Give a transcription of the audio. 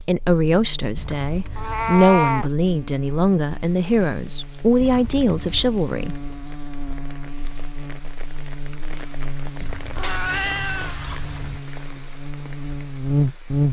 In Ariosto's day, no one believed any longer in the heroes or the ideals of chivalry.